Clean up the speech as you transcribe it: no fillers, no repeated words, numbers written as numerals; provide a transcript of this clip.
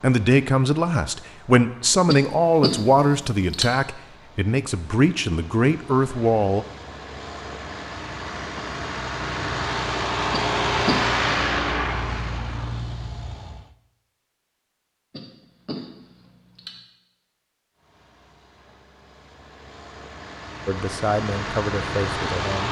And the day comes at last, when, summoning all its waters to the attack, it makes a breach in the great earth wall beside me and covered her face with her hand.